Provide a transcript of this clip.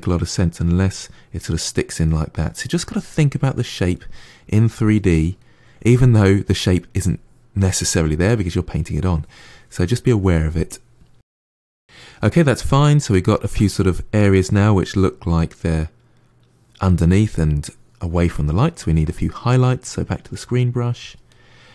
a lot of sense unless it sort of sticks in like that. So you just got to think about the shape in 3D, even though the shape isn't necessarily there because you're painting it on. So just be aware of it. Okay, that's fine. So we've got a few sort of areas now which look like they're underneath and away from the light. So we need a few highlights. So back to the screen brush.